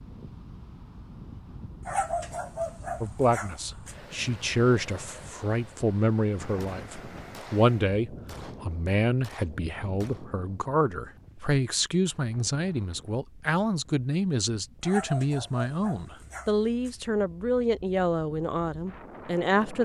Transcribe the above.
of blackness. She cherished a frightful memory of her life. One day, a man had beheld her garter. "Pray excuse my anxiety, Miss Gwilt. Alan's good name is as dear to me as my own." The leaves turn a brilliant yellow in autumn, and after